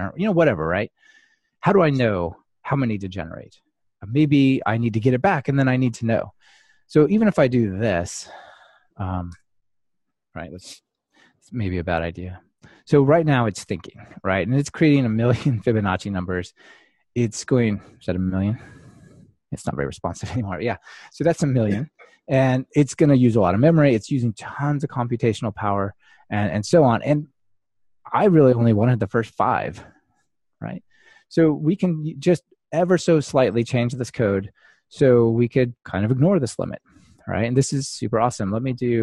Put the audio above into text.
or, whatever, right? How do I know how many to generate? Maybe I need to get it back and then I need to know. So even if I do this, right, it's maybe a bad idea. So right now it's thinking, right? And it's creating 1 million Fibonacci numbers. It's going, is that 1 million? It's not very responsive anymore. Yeah. So that's 1 million. And it's going to use a lot of memory. It's using tons of computational power and so on. And I really only wanted the first 5, right? So we can just ever so slightly change this code so we could kind of ignore this limit, right? And this is super awesome. Let me do